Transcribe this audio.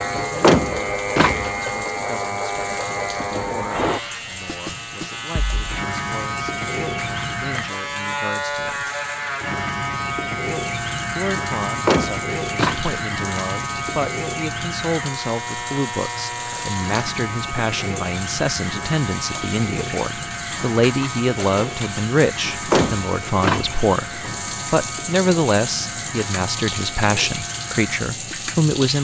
Lord Fawn had suffered disappointment in love, but he had consoled himself with blue books, and mastered his passion by incessant attendance at the India Port. The lady he had loved had been rich, and Lord Fawn was poor. But, nevertheless, he had mastered his passion, creature, whom it was